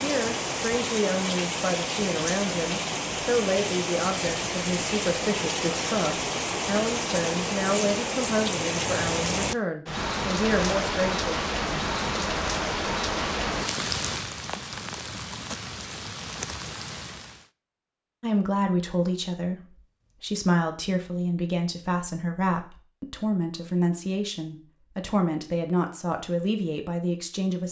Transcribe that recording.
Here, strangely unmoved by the scene around him, so lately the object of his superstitious distrust, Allan's friend now waited composedly for Allan's return, and here more strangely. "I am glad we told each other." She smiled tearfully and began to fasten her wrap. Torment of renunciation, a torment they had not sought to alleviate by the exchange of a